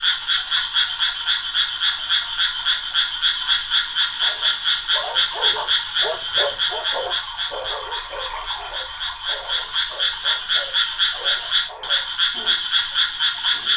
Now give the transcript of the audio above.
(no speech)